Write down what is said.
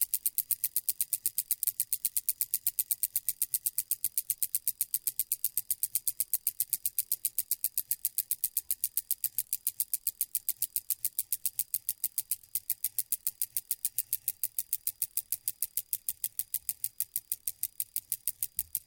(no speech)